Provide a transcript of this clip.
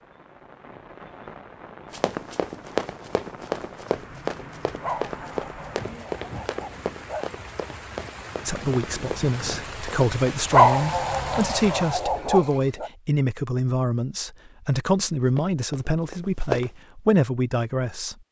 It's up the weak spots in us to cultivate the strong ones, and to teach us to avoid inimical environments, and to constantly remind us of the penalties we pay whenever we digress.